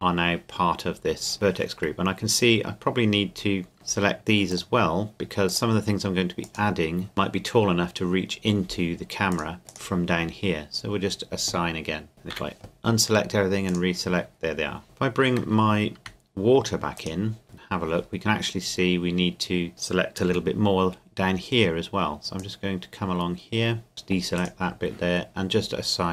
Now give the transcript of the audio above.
are now part of this vertex group. And I can see I probably need to select these as well, because some of the things I'm going to be adding might be tall enough to reach into the camera from down here. So we'll just assign again. And if I unselect everything and reselect, there they are. If I bring my water back in and have a look, we can actually see we need to select a little bit more down here as well. So I'm just going to come along here, deselect that bit there, and just assign